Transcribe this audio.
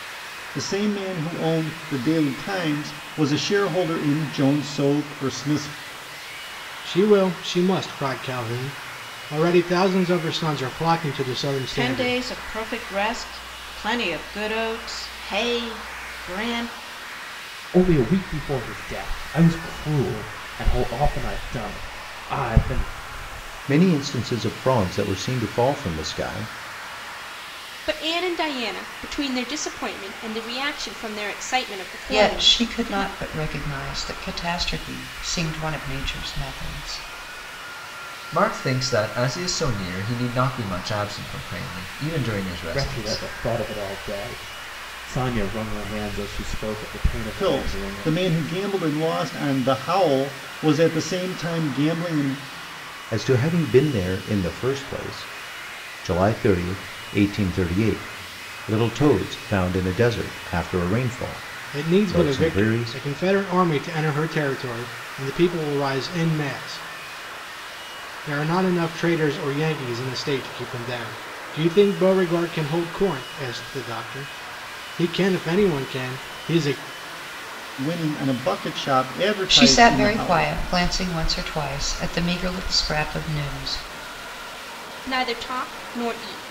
The same man who owned the Daily Times was a shareholder in Jones Soap or Smith's. She will, she must, cried Calhoun. Already thousands of her sons are flocking to the Southern Standard. 10 days of perfect rest, plenty of good oats, hay, bran. Only a week before her death, I was cruel, and how often I've done it. I've been... Many instances of frogs that were seen to fall from the sky. But Anne and Diana, between their disappointment and the reaction from their excitement of the flooding... Yet she could not but recognize that catastrophe seemed one of nature's methods. Mark thinks that, as he is so near, he need not be much absent from Cranley, even during his residence. Wretched at the thought of it all day. Sonia wrung her hands as she spoke at the pain of Pills, the man who gambled and lost on The Howl, was at the same time gambling and... As to having been there in the first place, July 30th, 1838, little toads found in a desert after a rainfall. It needs but a victory, a Confederate army to enter her territory, and the people will rise en masse. There are not enough traitors or Yankees in the state to keep them down. Do you think Beauregard can hold Corinth? Asked the doctor. He can if anyone can. He is a... winning on a bucket shop advertised. She sat very quiet, glancing once or twice at the meager little scrap of news. Neither talk nor eat.